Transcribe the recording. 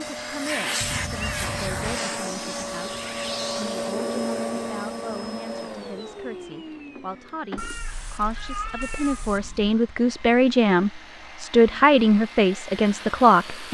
Come in, said Mrs. Fairbrother as he entered the house, and the old gentleman bowed low in answer to Hetty's curtsy, while Totty, cautious of the pinafore stained with gooseberry jam, stood hiding her face against the clock